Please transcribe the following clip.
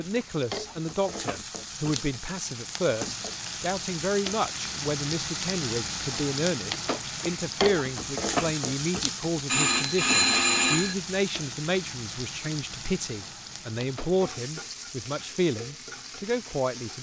But Nicholas and the doctor, who had been passive at first, doubting very much whether Mr. Kenrigs could be in earnest, interfering to explain the immediate cause of his condition, the indignation of the matrons was changed to pity, and they implored him, with much feeling, to go quietly to